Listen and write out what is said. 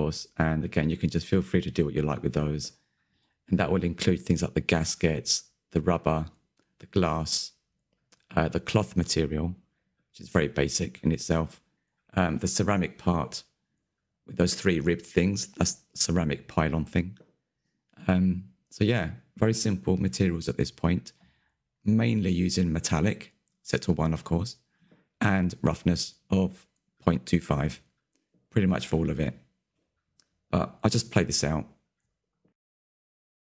course. And again, you can just feel free to do what you like with those. And that will include things like the gaskets, the rubber, the glass, the cloth material, which is very basic in itself, the ceramic part with those 3 ribbed things, that's the ceramic pylon thing. So yeah, very simple materials at this point, mainly using metallic, Sector 1 of course, and roughness of 0.25, pretty much for all of it. But I'll just play this out.